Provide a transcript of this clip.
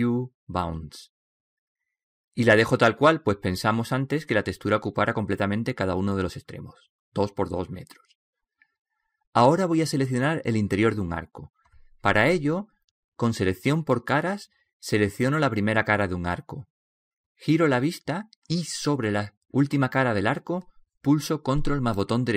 bounds. Y la dejo tal cual, pues pensamos antes que la textura ocupara completamente cada uno de los extremos, 2 por 2 metros. Ahora voy a seleccionar el interior de un arco. Para ello, con selección por caras, selecciono la primera cara de un arco. Giro la vista y sobre la última cara del arco pulso Control más botón derecho.